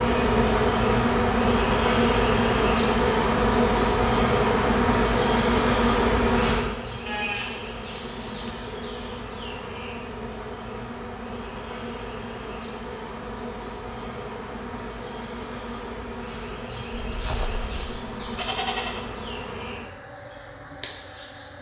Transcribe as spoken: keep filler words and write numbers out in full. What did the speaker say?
(no speech)